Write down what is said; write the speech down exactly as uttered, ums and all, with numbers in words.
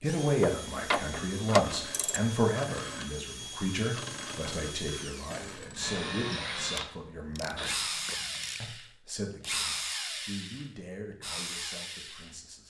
Get away out of my country at once, and forever, you miserable creature, lest I take your life and so rid myself of your matter. Said the king, do you dare to call yourself the princess's